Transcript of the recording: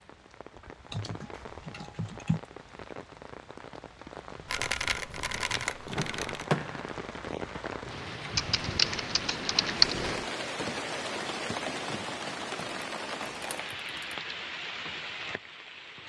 (no speech)